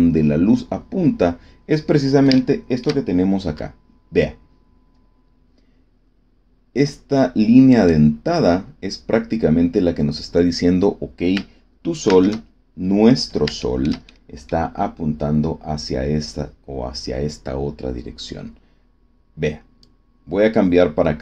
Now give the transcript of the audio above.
donde la luz apunta es precisamente esto que tenemos acá. Vea. Esta línea dentada es prácticamente la que nos está diciendo, ok, tu sol, nuestro sol, está apuntando hacia esta o hacia esta otra dirección. Vea, voy a cambiar para acá.